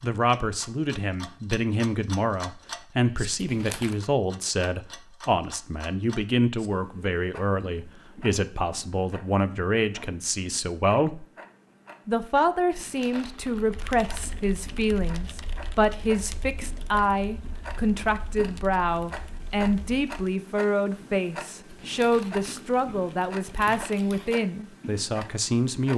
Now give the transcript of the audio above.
The robber saluted him, bidding him good morrow, and perceiving that he was old, said, "Honest man, you begin to work very early. Is it possible that one of your age can see so well?" The father seemed to repress his feelings, but his fixed eye, contracted brow, and deeply furrowed face showed the struggle that was passing within. They saw Cassim's mule